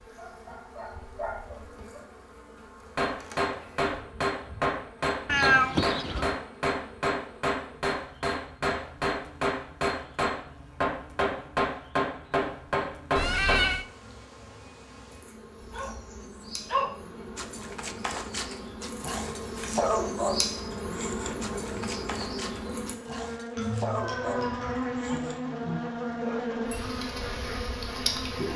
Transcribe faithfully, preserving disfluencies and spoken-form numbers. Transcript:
Oh,